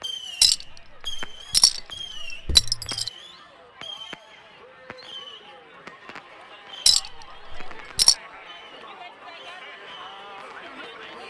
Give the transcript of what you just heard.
(no speech)